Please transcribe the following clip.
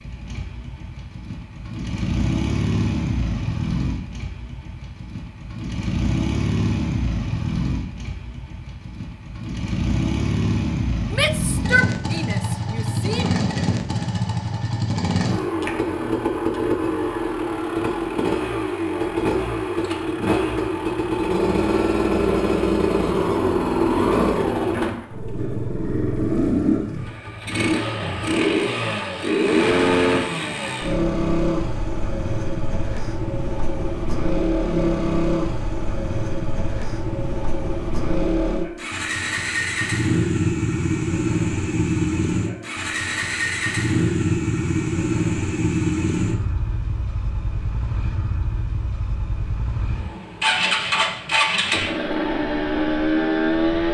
(no speech)